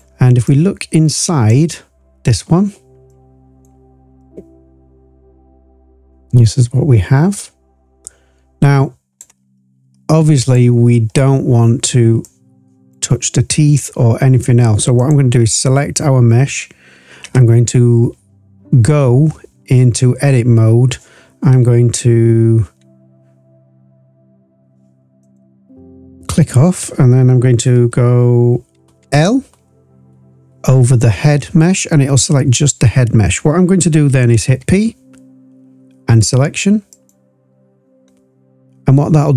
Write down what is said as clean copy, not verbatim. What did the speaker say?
And if we look inside this one, this is what we have. Now, obviously we don't want to touch the teeth or anything else. So what I'm going to do is select our mesh. I'm going to go into edit mode. I'm going to click off, and then I'm going to go L over the head mesh, and it'll select just the head mesh. What I'm going to do then is hit P and selection. And what that'll